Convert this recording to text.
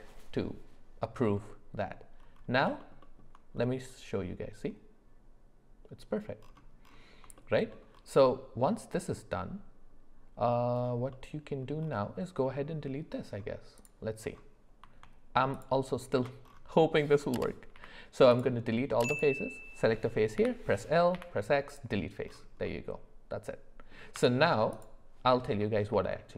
to approve that. Now let me show you guys. See, it's perfect, right? So once this is done, what you can do now is go ahead and delete this, I guess. Let's see. I'm also still hoping this will work. So I'm going to delete all the faces, select a face here, press L, press X, delete face. There you go. That's it. So now I'll tell you guys what I actually